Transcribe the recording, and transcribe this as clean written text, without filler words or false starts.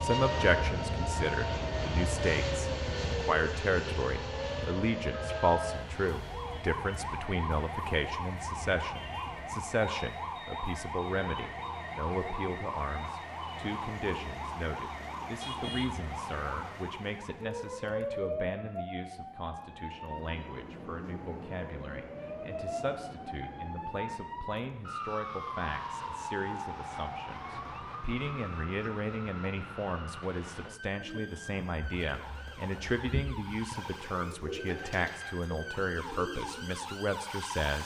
Some objections consider the new states, acquired territory, allegiance false and true, difference between nullification and secession, secession, a peaceable remedy, no appeal to arms, 2 conditions noted. This is the reason, sir, which makes it necessary to abandon the use of constitutional language for a new vocabulary, and to substitute in the place of plain historical facts a series of assumptions, repeating and reiterating in many forms what is substantially the same idea, and attributing the use of the terms which he attacks to an ulterior purpose. Mr. Webster says,